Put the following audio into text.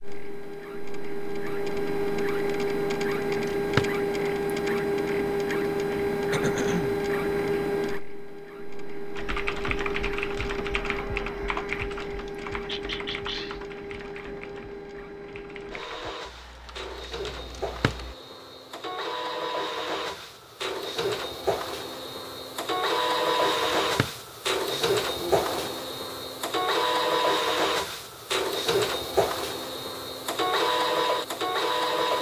(no speech)